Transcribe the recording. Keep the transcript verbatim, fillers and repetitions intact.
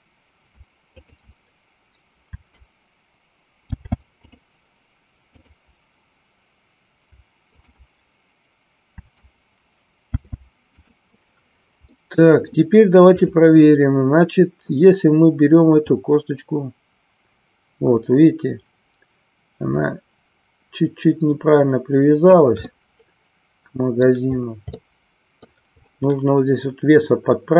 Так, теперь давайте проверим. Значит, если мы берем эту косточку, вот, видите, она чуть-чуть неправильно привязалась к магазину. Нужно вот здесь вот вес подправить.